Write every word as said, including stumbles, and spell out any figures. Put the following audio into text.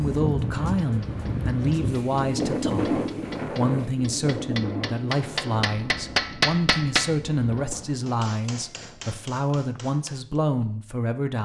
with old Chiron, and leave the wise to talk. One thing is certain, that life flies. One thing is certain, and the rest is lies. The flower that once has blown forever dies.